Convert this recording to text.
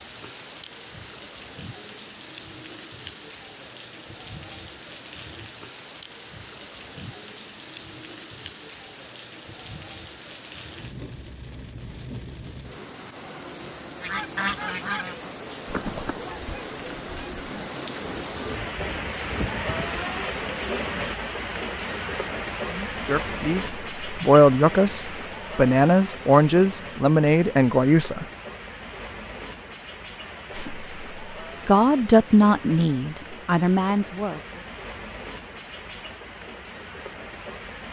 Jerk beef, boiled yuccas, bananas, oranges, lemonade, and guayusa. God doth not need either man's work